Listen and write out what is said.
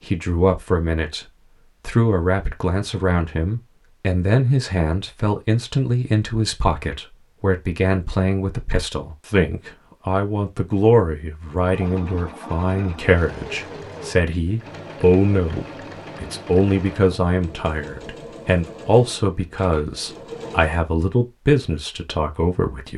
He drew up for a minute, threw a rapid glance around him, and then his hand fell instantly into his pocket, where it began playing with the pistol. "Think I want the glory of riding in your fine carriage," said he. "Oh no, it's only because I am tired, and also because I have a little business to talk over with you."